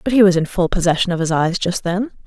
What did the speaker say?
but he was in full possession of his eyes just then.